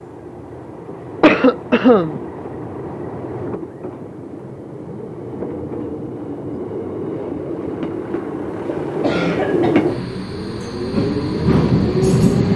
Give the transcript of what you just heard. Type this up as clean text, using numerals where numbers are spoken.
(no speech)